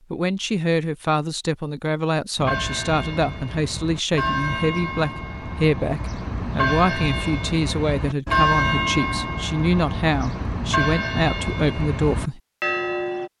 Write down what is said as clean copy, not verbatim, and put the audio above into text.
But when she heard her father's step on the gravel outside, she started up and, hastily shaking her heavy black hair back and wiping a few tears away that had come on her cheeks, she knew not how, she went out to open the door for him.